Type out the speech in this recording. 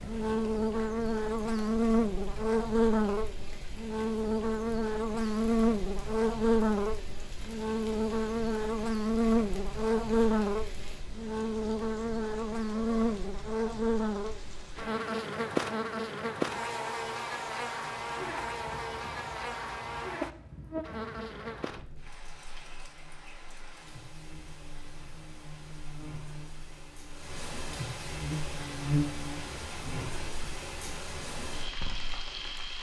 (no speech)